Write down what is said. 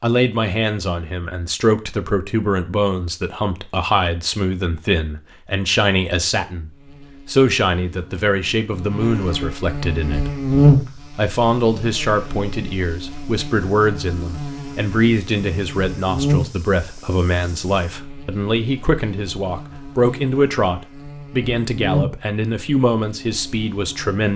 I laid my hands on him and stroked the protuberant bones that humped a hide smooth and thin, and shiny as satin, so shiny that the very shape of the moon was reflected in it. I fondled his sharp-pointed ears, whispered words in them, and breathed into his red nostrils the breath of a man's life. Suddenly he quickened his walk, broke into a trot, began to gallop, and in a few moments his speed was tremendous.